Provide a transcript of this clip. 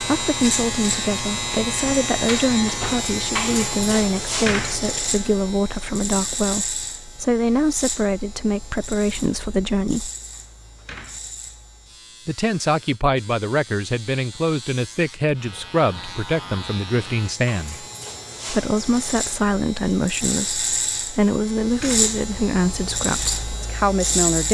After consulting together, they decided that Ojo and his party should leave the very next day to search for Gila water from a dark well, so they now separated to make preparations for the journey. The tents occupied by the wreckers had been enclosed in a thick hedge of scrub to protect them from the drifting sand. But Ozma sat silent and motionless, and it was the little wizard who answered Scraps. How Miss Milner did